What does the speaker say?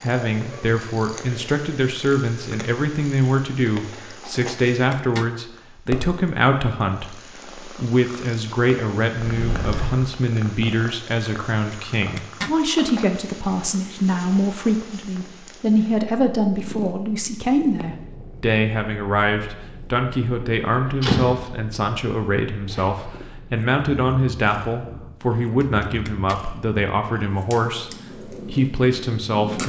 Having, therefore, instructed their servants in everything they were to do, 6 days afterwards they took him out to hunt, with as great a retinue of huntsmen and beaters as a crowned king. Why should he go to the parsonage now more frequently than he had ever done before Lucy came there? Day having arrived, Don Quixote armed himself, and Sancho arrayed himself, and mounted on his Dapple, for he would not give him up, though they offered him a horse. He placed himself